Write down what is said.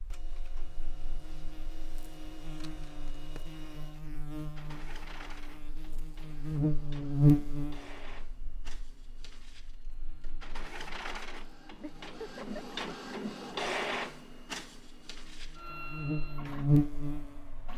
(no speech)